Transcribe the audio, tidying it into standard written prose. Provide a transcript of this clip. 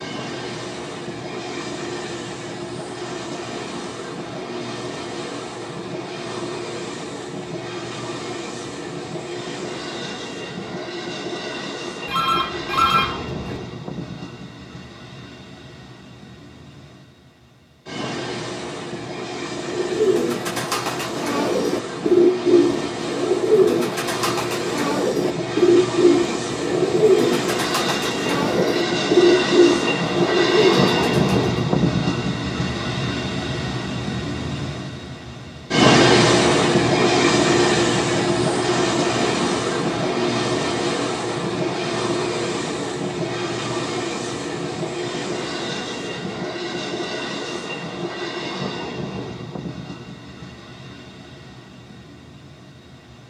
(no speech)